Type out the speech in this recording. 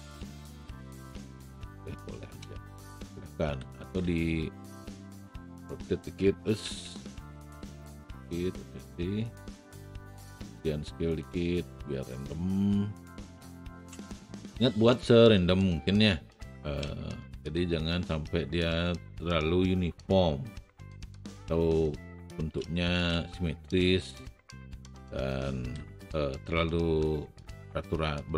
Oke, boleh aja. Silakan. Atau di rotate dikit, dikit, kemudian scale dikit biar random. Ingat buat serandom mungkin ya. Jadi jangan sampai dia terlalu uniform atau bentuknya simetris dan terlalu